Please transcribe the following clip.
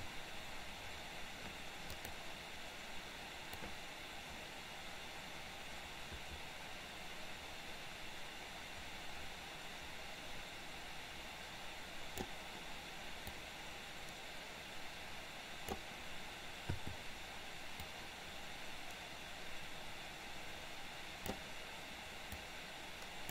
(no speech)